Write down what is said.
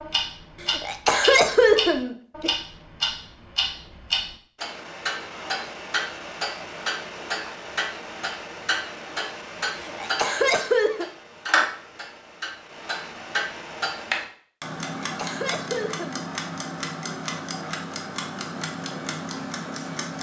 (no speech)